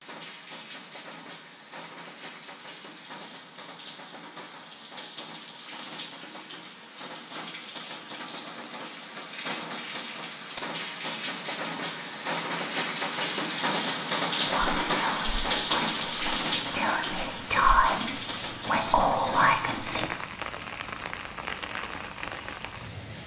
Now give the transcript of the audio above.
There are many times when all I can think